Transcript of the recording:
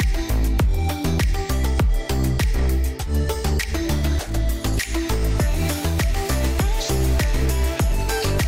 (no speech)